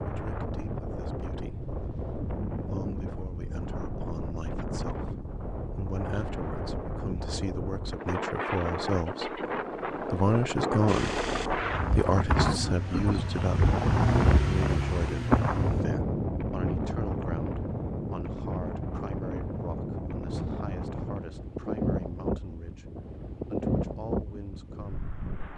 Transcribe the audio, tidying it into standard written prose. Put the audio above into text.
drink deep of this beauty, long before we enter upon life itself, and when afterwards we come to see the works of nature for ourselves, the varnish is gone. The artists have used it up, and we enjoyed it. Then, on an eternal ground, on hard primary rock, on this highest, hardest primary mountain ridge, unto which all winds come,